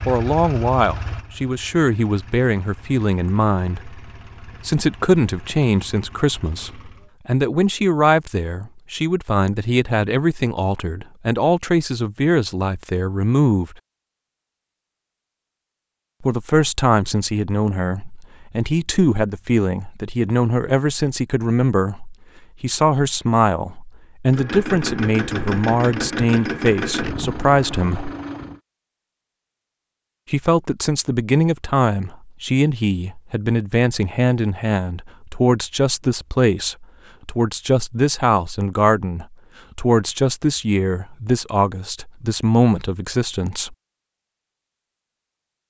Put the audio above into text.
For a long while she was sure he was bearing her feeling in mind, since it couldn't have changed since Christmas, and that when she arrived there she would find that he had had everything altered and all traces of Vera's life there removed. For the first time since he had known her, and he too had the feeling that he had known her ever since he could remember, he saw her smile, and the difference it made to her marred, stained face surprised him. He felt that since the beginning of time she and he had been advancing hand in hand towards just this place, towards just this house and garden, towards just this year, this August, this moment of existence.